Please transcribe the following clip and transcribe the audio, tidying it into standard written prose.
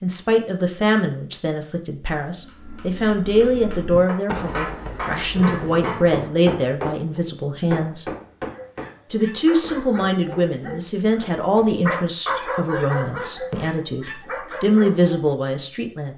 In spite of the famine which then afflicted Paris, they found daily at the door of their hovel rations of white bread laid there by invisible hands. To the two simple-minded women this event had all the interest of a romance. Attitude, dimly visible by a street lamp